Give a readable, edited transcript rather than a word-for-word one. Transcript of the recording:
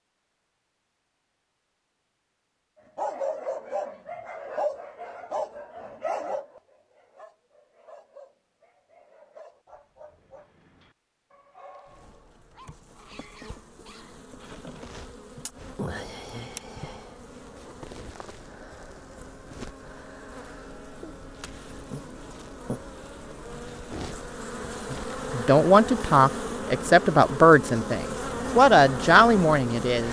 Don't want to talk except about birds and things. What a jolly morning it is.